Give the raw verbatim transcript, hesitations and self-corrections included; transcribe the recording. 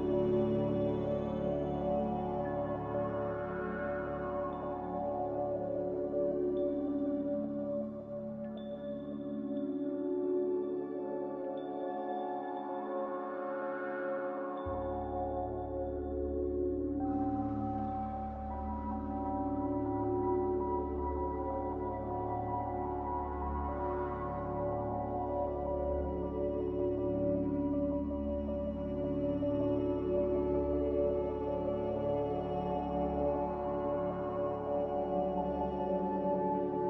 (no speech)